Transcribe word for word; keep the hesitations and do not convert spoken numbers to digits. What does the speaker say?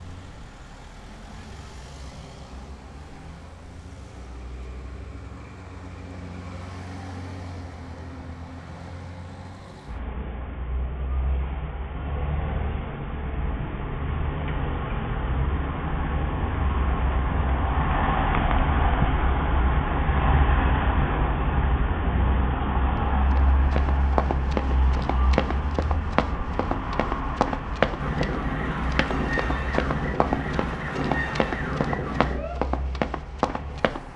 (no speech)